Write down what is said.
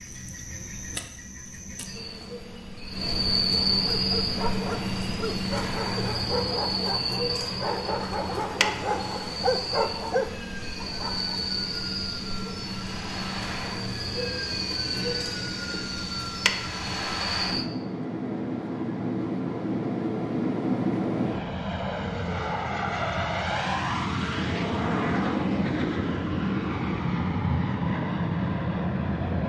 (no speech)